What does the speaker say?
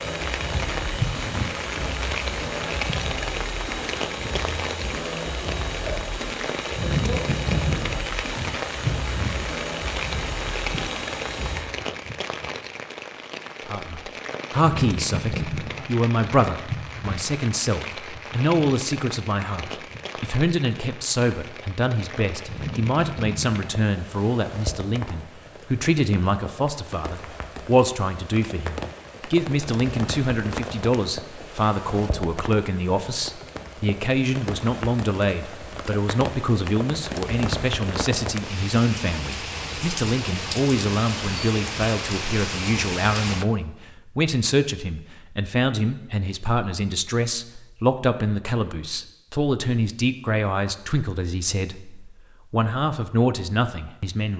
Harkee, Suffolk. You are my brother, my second self, and know all the secrets of my heart. If Herndon had kept sober and done his best, he might have made some return for all that Mr. Lincoln, who treated him like a foster father, was trying to do for him. Give Mr. Lincoln $250, father called to a clerk in the office. The occasion was not long delayed, but it was not because of illness or any special necessity in his own family. Mr. Lincoln, always alarmed when Billy failed to appear at the usual hour in the morning, went in search of him, and found him and his partners in distress, locked up in the calaboose. Tall Attorney's deep grey eyes twinkled as he said, "One half of naught is nothing." His men